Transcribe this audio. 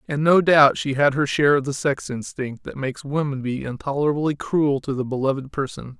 And no doubt she had her share of the sex instinct that makes women be intolerably cruel to the beloved person.